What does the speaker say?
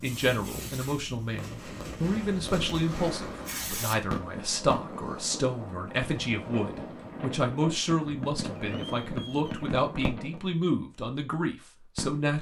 in general, an emotional man, or even especially impulsive, but neither am I a stock or a stone or an effigy of wood, which I most surely must have been if I could have looked without being deeply moved on the grief so natural